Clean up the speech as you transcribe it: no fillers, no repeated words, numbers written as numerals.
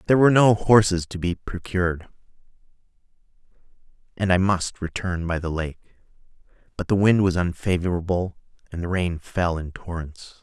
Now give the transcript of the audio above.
There were no horses to be procured, and I must return by the lake. But the wind was unfavorable, and the rain fell in torrents.